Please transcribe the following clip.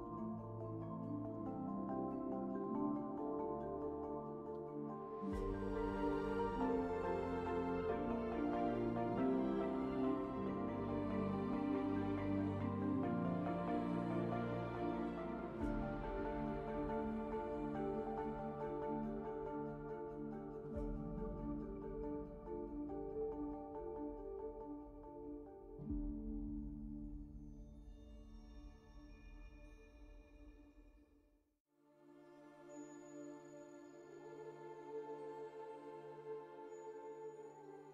(no speech)